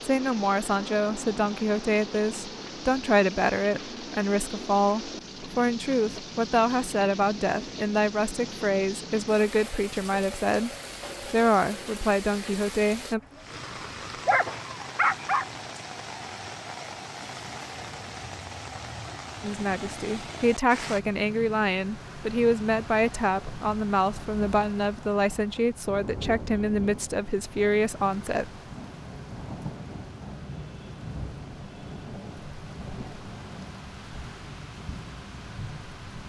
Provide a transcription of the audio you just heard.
"Say no more, Sancho," said Don Quixote at this. "Don't try to better it, and risk a fall. For in truth, what thou hast said about death, in thy rustic phrase, is what a good preacher might have said." "There are," replied Don Quixote, His Majesty. He attacked like an angry lion, but he was met by a tap on the mouth from the button of the licentiate sword that checked him in the midst of his furious onset.